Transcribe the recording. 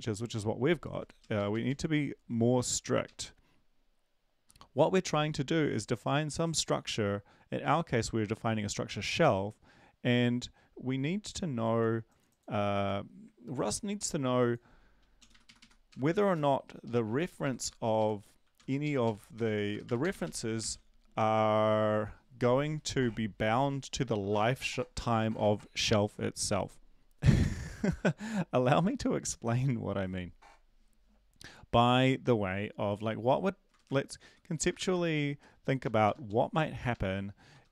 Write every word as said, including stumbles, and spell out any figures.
churches, which is what we've got, uh, we need to be more strict. What we're trying to do is define some structure. In our case, we're defining a structure shelf, and we need to know, uh, Rust needs to know whether or not the reference of any of the, the references are going to be bound to the lifetime of shelf itself. Allow me to explain what I mean. By the way of like what would, let's conceptually think about what might happen